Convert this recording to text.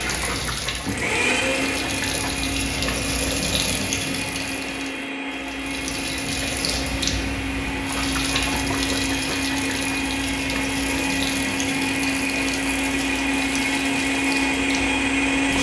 (no speech)